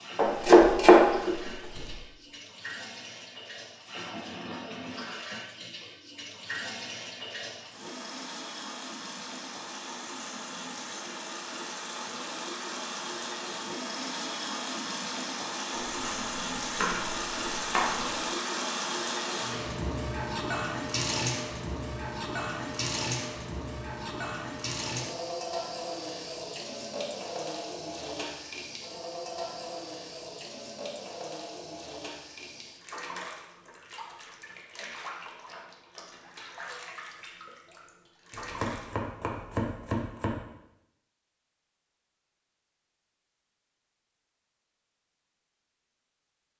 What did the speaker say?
(no speech)